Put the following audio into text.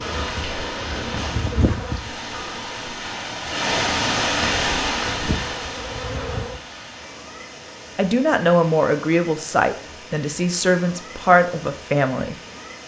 I do not know a more agreeable sight than to see servants part of a family.